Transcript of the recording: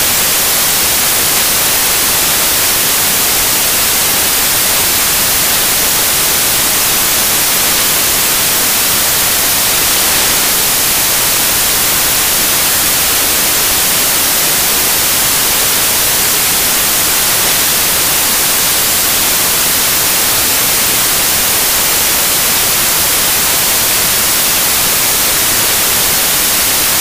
(no speech)